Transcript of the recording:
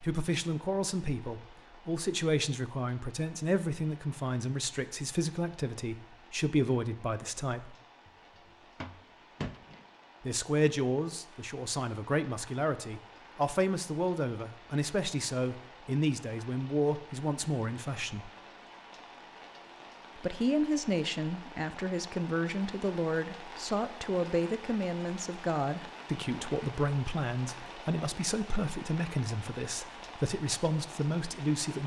To official and quarrelsome people, all situations requiring pretense and everything that confines and restricts his physical activity should be avoided by this type. Their square jaws, the sure sign of a great muscularity, are famous the world over, and especially so in these days when war is once more in fashion. But he and his nation, after his conversion to the Lord, sought to obey the commandments of God. Execute what the brain plans, and it must be so perfect a mechanism for this that it responds to the most elusive